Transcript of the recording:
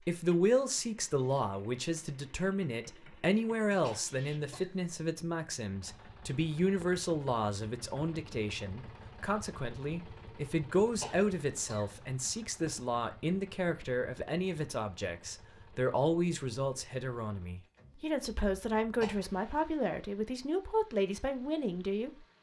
If the will seeks the law which is to determine it anywhere else than in the fitness of its maxims to be universal laws of its own dictation, consequently, if it goes out of itself and seeks this law in the character of any of its objects, there always results heteronomy. You don't suppose that I am going to risk my popularity with these Newport ladies by winning, do you?